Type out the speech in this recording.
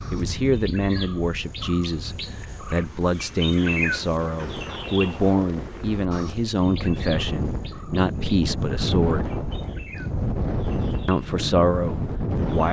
It was here that men had worshipped Jesus, that blood-stained man of sorrow, who had borne, even on his own confession, not peace but a sword. For sorrow, the wild